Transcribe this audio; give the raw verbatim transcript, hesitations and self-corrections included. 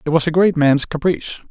It was a great man's caprice.